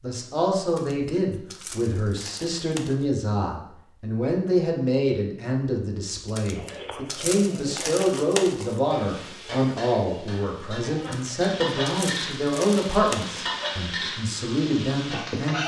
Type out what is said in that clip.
Thus also they did with her sister Dunyazad. And when they had made an end of the display, the king bestowed robes of honor on all who were present, and sent the brides to their own apartments, and saluted them and